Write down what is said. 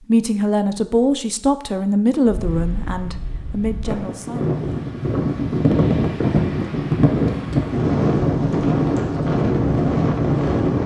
Meeting Helene at a ball, she stopped her in the middle of the room and, amid general silence,